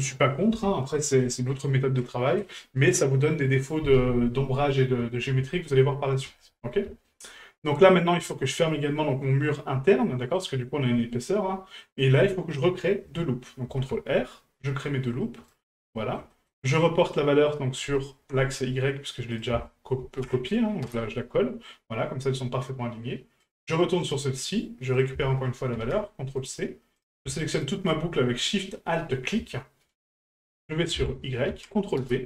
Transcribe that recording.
ne suis pas contre, hein. Après c'est une autre méthode de travail, mais ça vous donne des défauts d'ombrage et de géométrie que vous allez voir par la suite. Okay, donc là maintenant il faut que je ferme également donc, mon mur interne, d'accord, parce que du coup on a une épaisseur, hein. Et là il faut que je recrée 2 loops. Donc CTRL R, je crée mes 2 loops, voilà. Je reporte la valeur donc, sur l'axe Y, puisque je l'ai déjà copié, hein. Donc là je la colle, voilà, comme ça elles sont parfaitement alignées. Je retourne sur celle-ci, je récupère encore une fois la valeur, CTRL C, je sélectionne toute ma boucle avec Shift Alt Clic, je vais sur Y, CTRL V,